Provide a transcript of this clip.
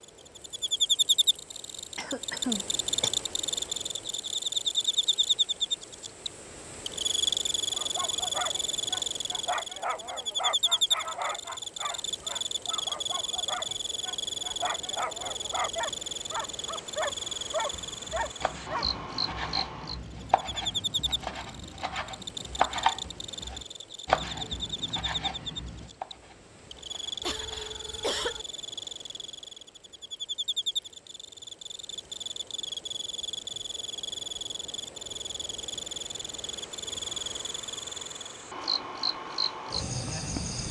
(no speech)